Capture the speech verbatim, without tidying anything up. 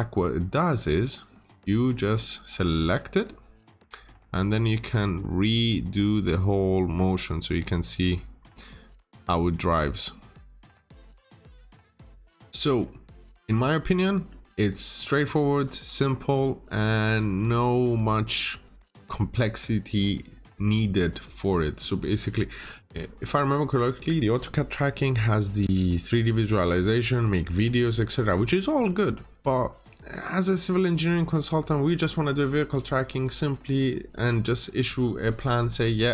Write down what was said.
what it does is you just select it, and then you can redo the whole motion so you can see how it drives. So in my opinion, it's straightforward, simple, and no much complexity needed for it. So basically, if I remember correctly, the AutoCAD tracking has the three D visualization, make videos, et cetera, which is all good. But as a civil engineering consultant, we just want to do vehicle tracking simply and just issue a plan, say, yeah,